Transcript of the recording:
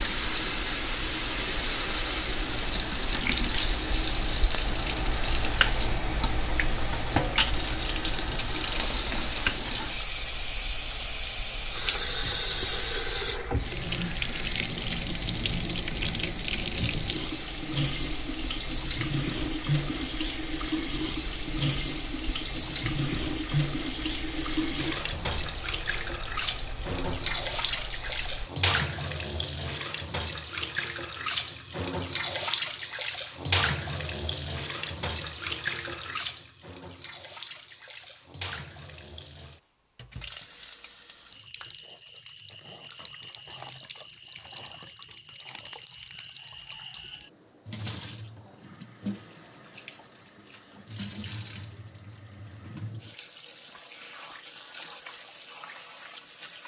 (no speech)